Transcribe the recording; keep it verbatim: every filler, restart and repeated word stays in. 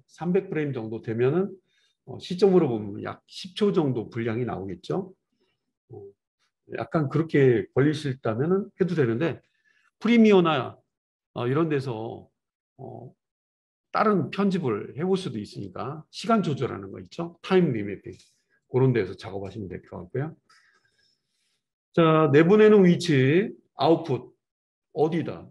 삼백 프레임 정도 되면은 어, 시점으로 보면 약 십 초 정도 분량이 나오겠죠. 어, 약간 그렇게 걸리시다면은 해도 되는데 프리미어나 어, 이런 데서 어, 다른 편집을 해볼 수도 있으니까 시간 조절하는 거 있죠. 타임 리미팅. 그런 데서 작업하시면 될 것 같고요. 자, 내보내는 위치, 아웃풋. 어디다?